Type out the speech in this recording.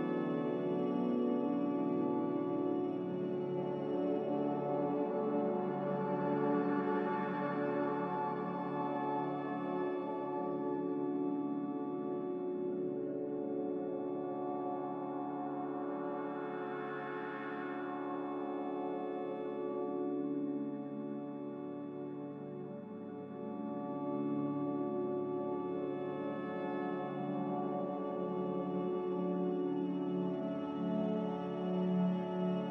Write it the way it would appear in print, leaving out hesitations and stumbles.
(no speech)